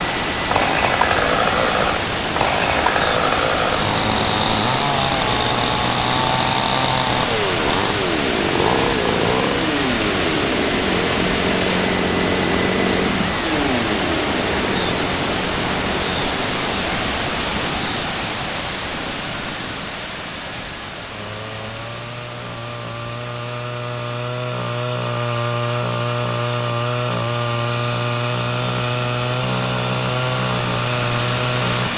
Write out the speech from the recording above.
(no speech)